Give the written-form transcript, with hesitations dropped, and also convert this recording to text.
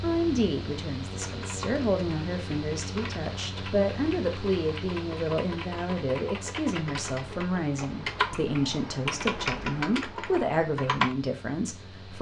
"Indeed," returns the spinster, holding out her fingers to be touched, but under the plea of being a little invalided, excusing herself from rising. The ancient toast of Cheltenham, with aggravating indifference,